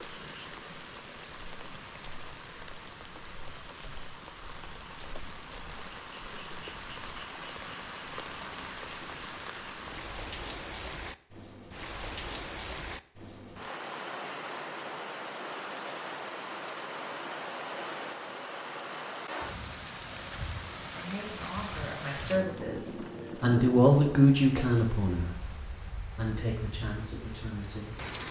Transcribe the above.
Make offer of my services. And do all the good you can upon her, and take the chance of eternity.